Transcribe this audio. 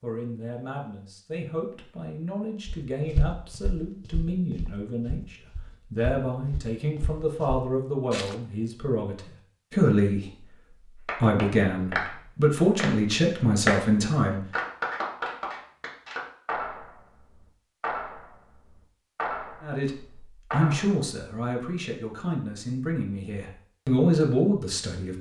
For in their madness they hoped by knowledge to gain absolute dominion over nature, thereby taking from the Father of the world his prerogative. Surely, I began, but fortunately checked myself in time. Added, I'm sure, sir, I appreciate your kindness in bringing me here. I'm always aboard the study of